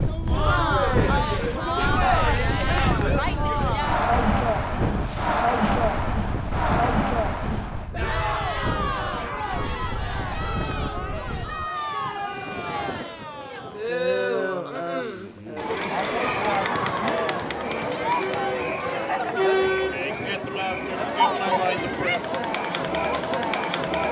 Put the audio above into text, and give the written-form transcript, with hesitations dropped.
Get the laughter. Get the press.